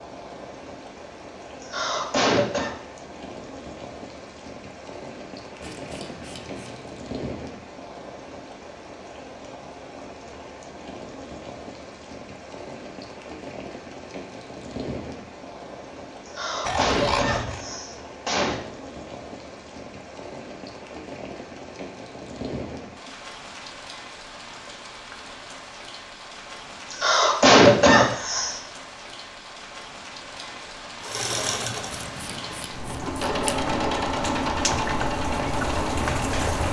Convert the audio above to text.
(no speech)